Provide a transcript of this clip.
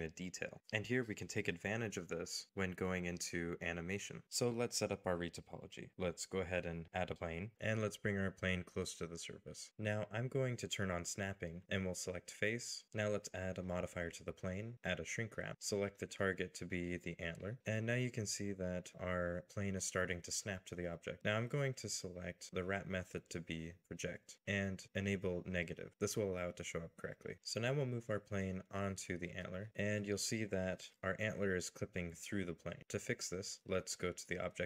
detail. And here we can take advantage of this when going into animation. So let's set up our retopology. Let's go ahead and add a plane, and let's bring our plane close to the surface. Now I'm going to turn on snapping, and we'll select face. Now let's add a modifier to the plane, add a shrink wrap, select the target to be the antler, and now you can see that our plane is starting to snap to the object. Now I'm going to select the wrap method to be project and enable negative. This will allow it to show up correctly. So now we'll move our plane onto the antler, and you'll see that our antler is clipping through the plane. To fix this, let's go to the object